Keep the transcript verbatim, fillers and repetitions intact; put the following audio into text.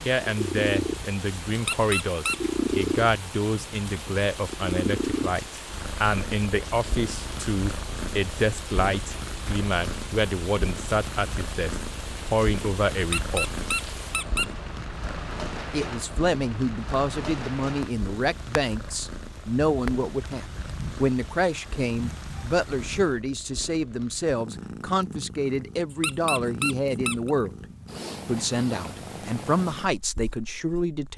Here and there in the green corridors, a guard dozed in the glare of an electric light, and in the office too, a desk light glimmered where the warden sat at his desk, poring over a report. It was Fleming who deposited the money in the wrecked banks, knowing what would happen. When the crash came, Butler's sureties, to save themselves, confiscated every dollar he had in the world, could send out, and from the heights they could surely detect